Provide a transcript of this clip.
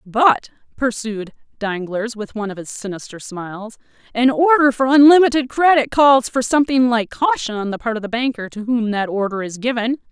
But, pursued Danglars with one of his sinister smiles, an order for unlimited credit calls for something like caution on the part of the banker to whom that order is given.